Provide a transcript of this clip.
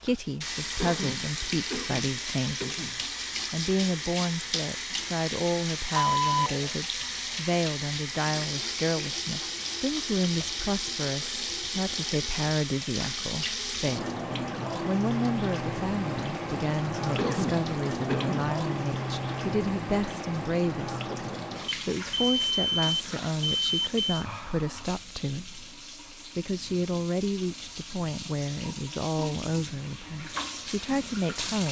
Kitty was puzzled and piqued by these changes, and being a born flirt, tried all her powers on David, veiled under guileless girlishness. Things were in this prosperous, not to say paradisiacal, state, when one member of the family began to make discoveries of an alarming nature. She did her best and bravest, but was forced at last to own that she could not put a stop to it, because she had already reached the point where it was all over with her. She tried to make home